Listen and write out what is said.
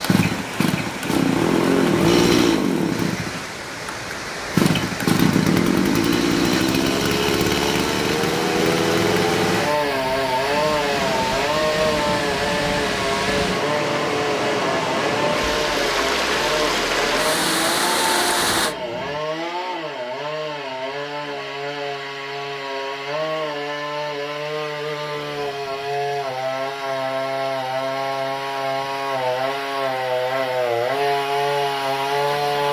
(no speech)